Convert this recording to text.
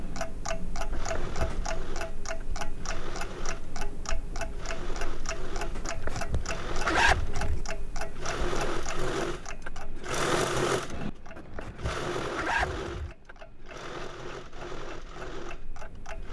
(no speech)